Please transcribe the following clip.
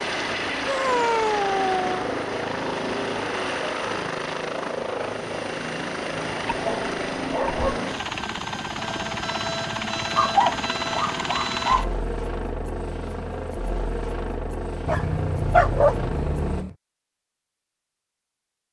(no speech)